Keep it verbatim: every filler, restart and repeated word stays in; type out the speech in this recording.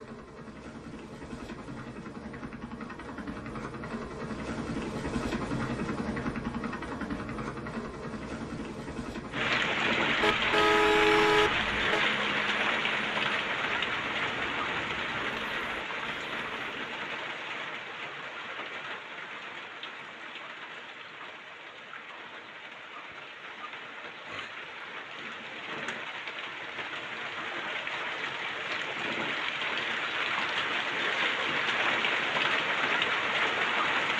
(no speech)